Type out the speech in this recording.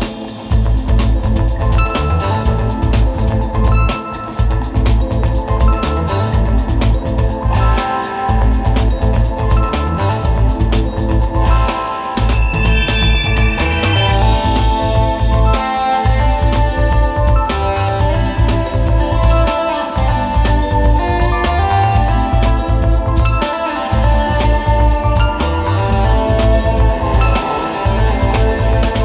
(no speech)